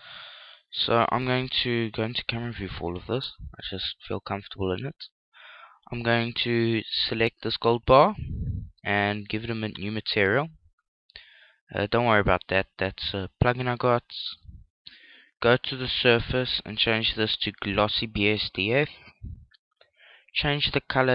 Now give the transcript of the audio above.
So I'm going to go into camera view for all of this. I just feel comfortable in it. I'm going to select this gold bar and give it a new material. Don't worry about that, that's a plugin I got. Go to the surface and change this to glossy BSDF. Change the color